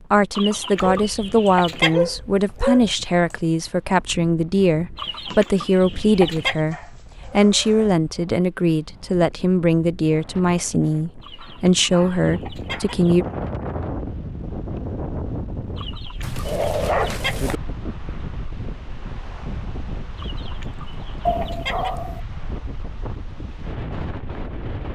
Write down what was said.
Artemis, the goddess of the wild things, would have punished Heracles for capturing the deer, but the hero pleaded with her, and she relented and agreed to let him bring the deer to Mycenae and show her to King Eurypylus.